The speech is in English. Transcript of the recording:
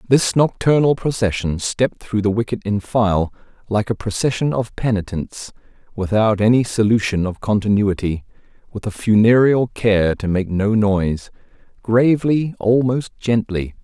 This nocturnal procession stepped through the wicket in file like a procession of penitents, without any solution of continuity, with a funereal care to make no noise, gravely, almost gently,